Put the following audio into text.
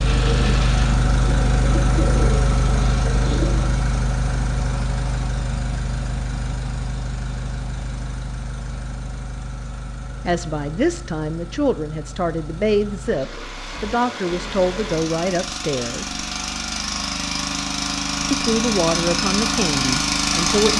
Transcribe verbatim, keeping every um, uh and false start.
As by this time the children had started to bathe Zip, the doctor was told to go right upstairs. He threw the water upon the candy until it